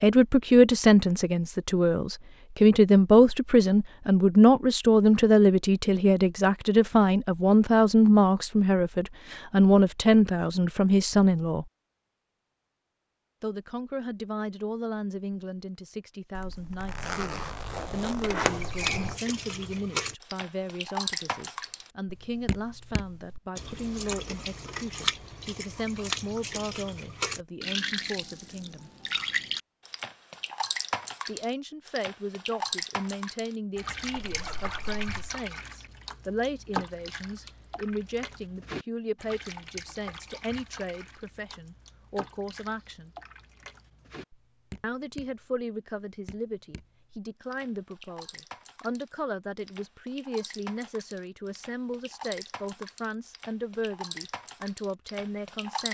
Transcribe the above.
Edward procured a sentence against the two earls, committed them both to prison, and would not restore them to their liberty till he had exacted a fine of 1,000 marks from Hereford, and one of 10,000 from his son-in-law. Though the Conqueror had divided all the lands of England into 60,000 knights duly, the number of these was insensibly diminished by various artifices, and the king at last found that, by putting the law in execution, he could assemble a small part only of the ancient force of the kingdom. The ancient faith was adopted in maintaining the expedient of praying to saints. The late innovations in rejecting the peculiar patronage of saints to any trade, profession, or course of action. Now that he had fully recovered his liberty, he declined the proposal, under colour that it was previously necessary to assemble the states both of France and of Burgundy, and to obtain their consent.